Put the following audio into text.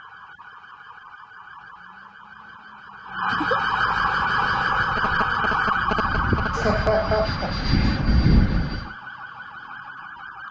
(no speech)